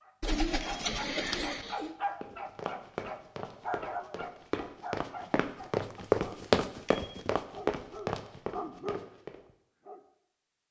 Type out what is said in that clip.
(no speech)